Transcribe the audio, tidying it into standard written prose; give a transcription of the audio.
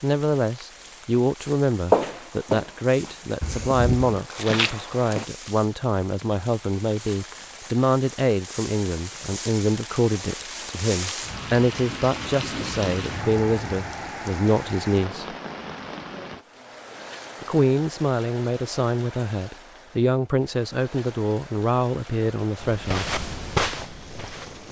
Nevertheless, you ought to remember that great, that sublime monarch, when proscribed at one time, as my husband may be, demanded aid from England, and England accorded it to him. And it is but just to say that Queen Elizabeth was not his niece." The queen, smiling, made a sign with her head. The young princess opened the door, and Raoul appeared on the threshold.